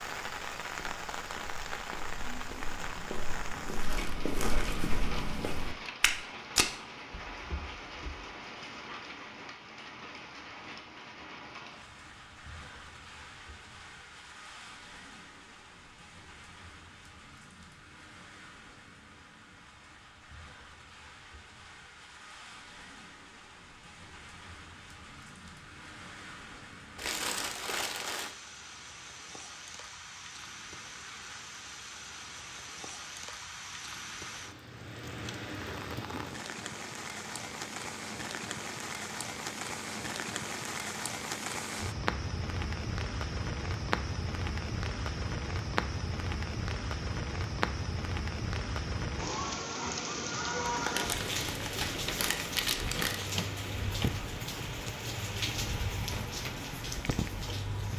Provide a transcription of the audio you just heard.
(no speech)